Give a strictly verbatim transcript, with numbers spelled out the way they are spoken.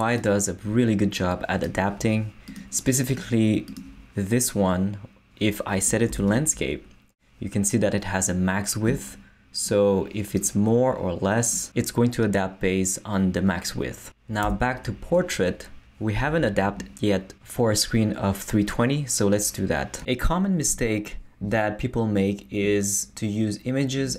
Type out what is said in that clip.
U I does a really good job at adapting, specifically this one. If I set it to landscape, you can see that it has a max width. So if it's more or less, it's going to adapt based on the max width. Now back to portrait, we haven't adapted yet for a screen of three twenty, so let's do that. A common mistake that people make is to use images